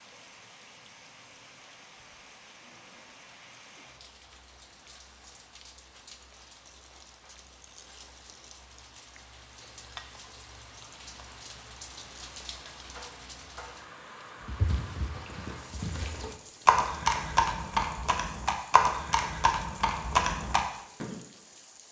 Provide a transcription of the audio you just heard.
(no speech)